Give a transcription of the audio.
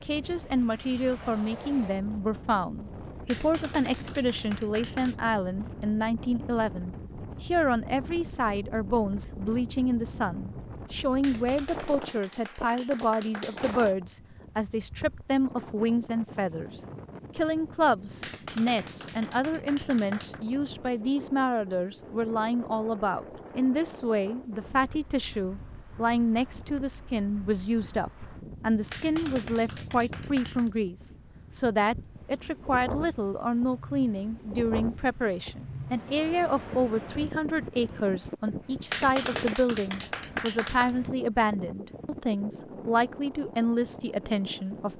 Cages and material for making them were found. Report of an expedition to Laysan Island in 1911. Here on every side are bones bleaching in the sun, showing where the poachers had piled the bodies of the birds as they stripped them of wings and feathers. Killing clubs, nets, and other implements used by these marauders were lying all about. In this way the fatty tissue lying next to the skin was used up, and the skin was left quite free from grease, so that it required little or no cleaning during preparation. An area of over 300 acres on each side of the buildings was apparently abandoned, things likely to enlist the attention of